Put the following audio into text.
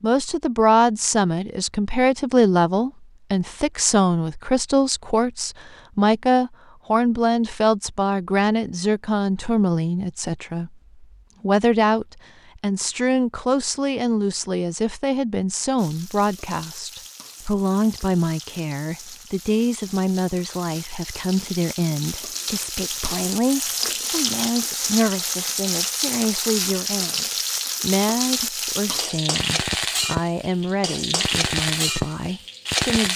Most of the broad summit is comparatively level and thick sown with crystals, quartz, mica, hornblende, feldspar, granite, zircon, tourmaline, etc., weathered out and strewn closely and loosely as if they had been sown broadcast. Prolonged by my care, the days of my mother's life have come to their end. To speak plainly, the man's nervous system is seriously deranged. Mad or sane, I am ready with my reply.